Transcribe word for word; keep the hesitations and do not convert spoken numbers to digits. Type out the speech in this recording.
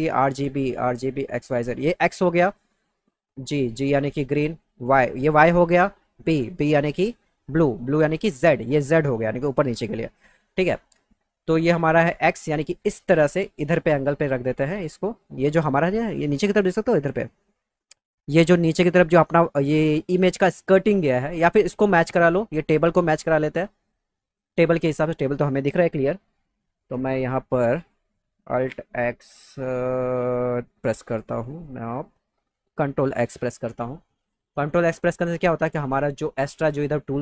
R G B R G B x Y Z, ये x हो गया, जी जी यानी कि ग्रीन, वाई ये वाई हो गया, बी बी यानी कि ब्लू, ब्लू यानी कि जेड, ये जेड हो गया यानी कि ऊपर नीचे के लिए, ठीक है। तो ये हमारा है एक्स, यानी कि इस तरह से इधर पे एंगल पे रख देते हैं इसको। ये जो हमारा है ये नीचे की तरफ देख सकते हो इधर पे, ये जो नीचे की तरफ जो अपना ये इमेज का स्कर्टिंग गया है, या फिर इसको मैच करा लो, ये टेबल को मैच करा लेते हैं टेबल के हिसाब से। टेबल तो हमें दिख रहा है क्लियर, तो मैं यहाँ पर अल्ट एक्स प्रेस करता हूँ, मैं आप कंट्रोल एक्स प्रेस करता हूँ। कंट्रोल एक्स प्रेस करने से क्या होता है कि हमारा जो एक्स्ट्रा जो इधर टूल